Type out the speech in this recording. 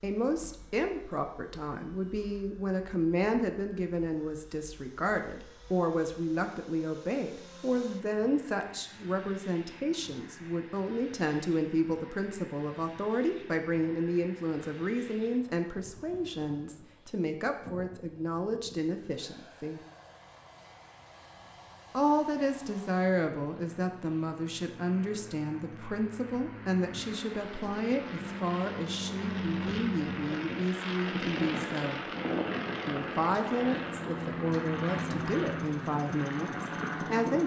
A most improper time would be when a command had been given and was disregarded, or was reluctantly obeyed, for then such representations would only tend to enfeeble the principle of authority by bringing in the influence of reasonings and persuasions to make up for its acknowledged inefficiency. All that is desirable is that the mother should understand the principle and that she should apply it as far as she really easily can do so. In 5 minutes, if the order was to do it in 5 minutes, as in